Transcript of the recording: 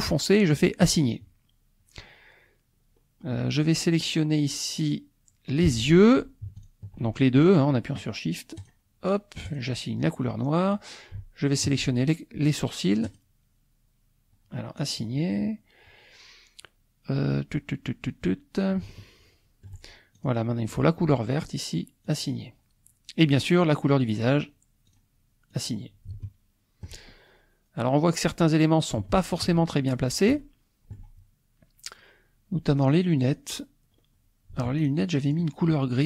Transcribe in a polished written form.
foncé et je fais assigner. Je vais sélectionner ici les yeux, donc les deux, en appuyant sur Shift. Hop, j'assigne la couleur noire. Je vais sélectionner les sourcils. Alors, assigner. Voilà, maintenant il faut la couleur verte ici, assigner. Et bien sûr, la couleur du visage, assigner. Alors on voit que certains éléments ne sont pas forcément très bien placés, notamment les lunettes. Alors les lunettes, j'avais mis une couleur grise.